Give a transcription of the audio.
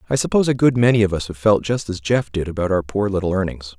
I suppose a good many of us have felt just as Jeff did about our poor little earnings.